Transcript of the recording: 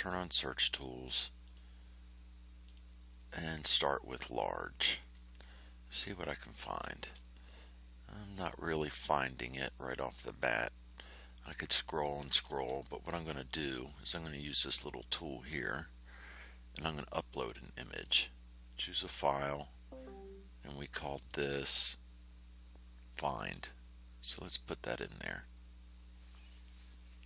turn on search tools, and start with large. See what I can find. I'm not really finding it right off the bat. I could scroll and scroll, but what I'm going to do is I'm going to use this little tool here, and I'm going to upload an image. Choose a file, and we called this find. So let's put that in there.